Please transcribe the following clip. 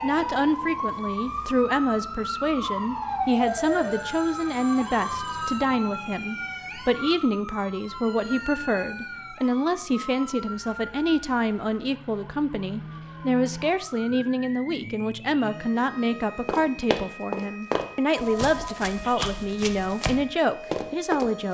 Not unfrequently, through Emma's persuasion, he had some of the chosen and the best to dine with him, but evening parties were what he preferred, and unless he fancied himself at any time unequal to company, there was scarcely an evening in the week in which Emma could not make up a card table for him. Mr. Knightley loves to find fault with me, you know, in a joke. It is all a joke.